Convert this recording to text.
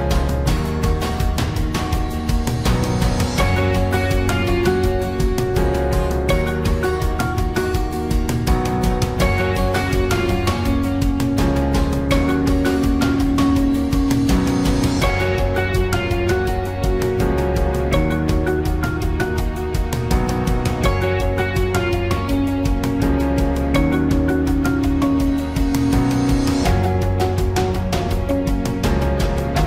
(no speech)